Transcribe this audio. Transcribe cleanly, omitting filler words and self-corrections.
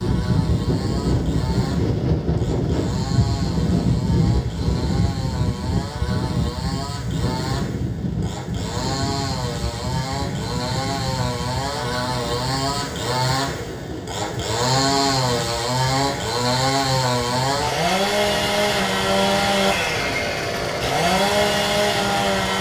(no speech)